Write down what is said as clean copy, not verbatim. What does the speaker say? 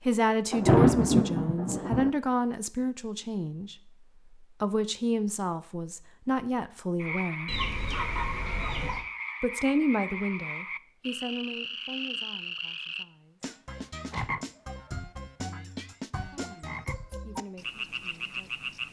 His attitude towards Mr. Jones had undergone a spiritual change, of which he himself was not yet fully aware. But standing by the window, he suddenly flung his arm across his eyes.